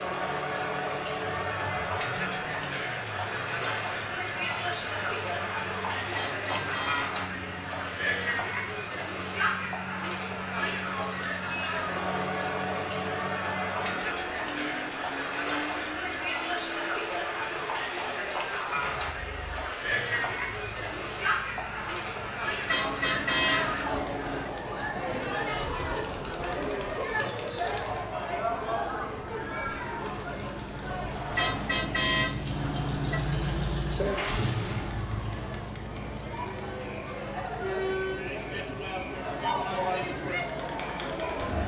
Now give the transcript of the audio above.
(no speech)